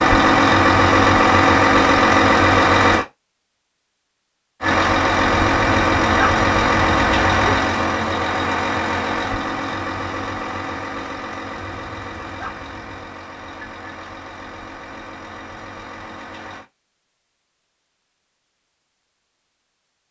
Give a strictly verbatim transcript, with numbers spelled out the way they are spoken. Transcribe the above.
(no speech)